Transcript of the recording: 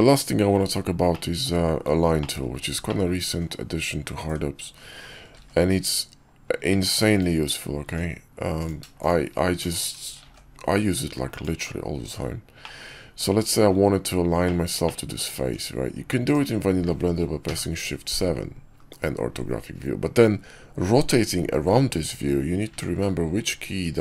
The last thing I want to talk about is Align tool, which is quite a recent addition to Hardups, and it's insanely useful. Okay, I use it like literally all the time. So let's say I wanted to align myself to this face, right? You can do it in vanilla Blender by pressing Shift 7 and orthographic view, but then rotating around this view, you need to remember which key